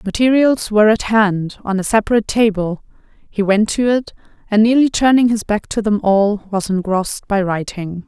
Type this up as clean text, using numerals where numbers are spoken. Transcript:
Materials were at hand, on a separate table. He went to it, and nearly turning his back to them all, was engrossed by writing.